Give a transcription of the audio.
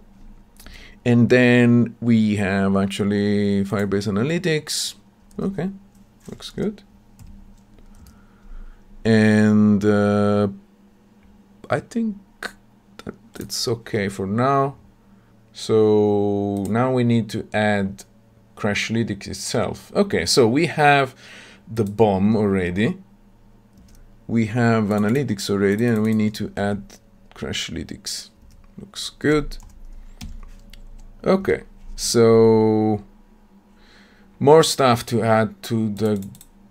And then we have actually Firebase Analytics. Okay, looks good. And I think that it's okay for now. So now we need to add Crashlytics itself. Okay, so we have the BOM already. We have Analytics already, and we need to add Crashlytics. Looks good. Okay, so more stuff to add to the